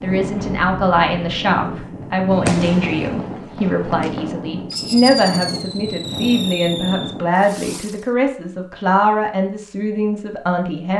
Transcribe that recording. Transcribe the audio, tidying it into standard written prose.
There isn't an alkali in the shop. I won't endanger you, he replied easily. Never have submitted feebly and perhaps gladly to the caresses of Clara and the soothings of Auntie Hannah.